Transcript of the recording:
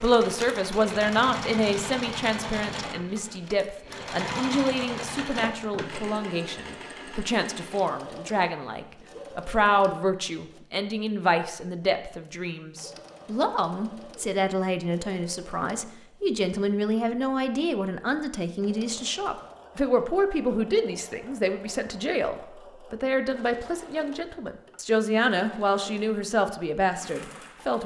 Below the surface, was there not, in a semi-transparent and misty depth, an undulating supernatural prolongation, perchance deformed and dragon-like, a proud virtue, ending in vice in the depth of dreams? Long? Said Adelaide in a tone of surprise. You gentlemen really have no idea what an undertaking it is to shop. If it were poor people who did these things, they would be sent to jail. But they are done by pleasant young gentlemen. Josiana, while she knew herself to be a bastard,